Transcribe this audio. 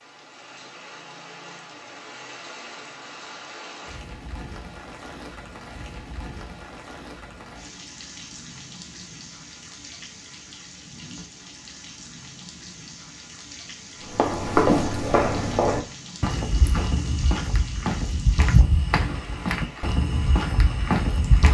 (no speech)